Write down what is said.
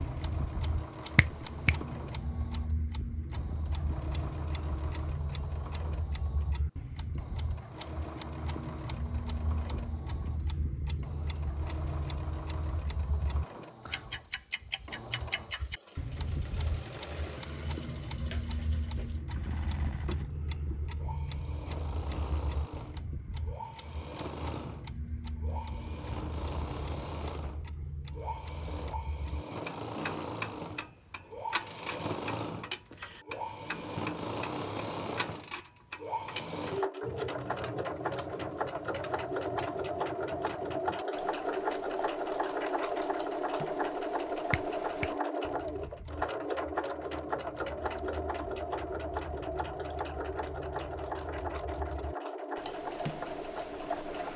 (no speech)